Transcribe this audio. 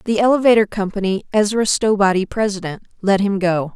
The elevator company Ezra Stowbody president let him go.